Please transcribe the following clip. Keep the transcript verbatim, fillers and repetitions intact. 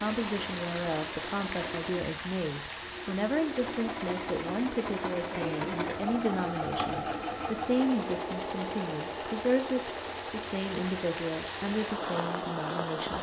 composition whereof the complex idea is made, whenever existence makes it one particular thing in any denomination, the same existence continued preserves it the same individual under the same denomination.